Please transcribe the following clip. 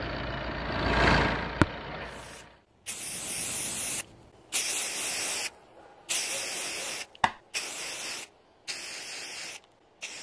(no speech)